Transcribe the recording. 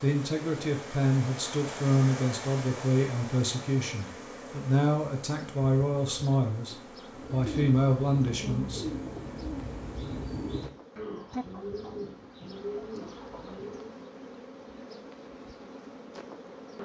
The integrity of Penn had stood firm against obloquy and persecution, but now, attacked by royal smiles, by female blandishments,